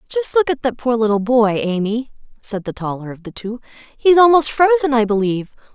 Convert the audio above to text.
"Just look at that poor little boy, Amy," said the taller of the two. "He's almost frozen, I believe.